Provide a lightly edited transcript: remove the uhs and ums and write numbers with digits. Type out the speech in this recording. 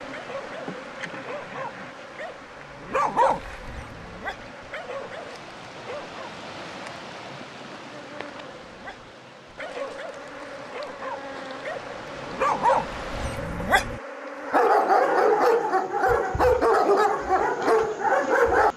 (no speech)